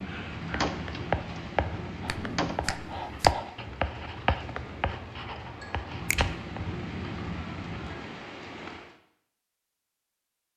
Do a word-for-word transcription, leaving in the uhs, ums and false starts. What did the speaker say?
(no speech)